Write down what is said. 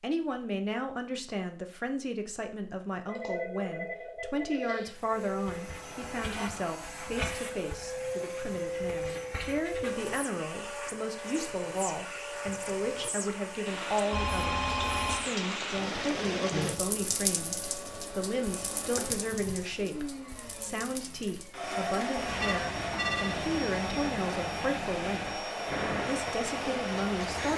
Anyone may now understand the frenzied excitement of my uncle when, 20 yards farther on, he found himself face to face with a primitive man. Here is the aneroid, the most useful of all, and for which I would have given all the others. Skin drawn tightly over the bony frame, the limbs still preserving their shape, sound teeth, abundant hair, and finger and toenails of frightful length. This desiccated mummy startled